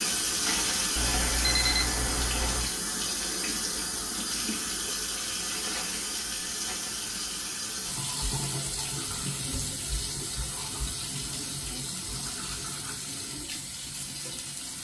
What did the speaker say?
(no speech)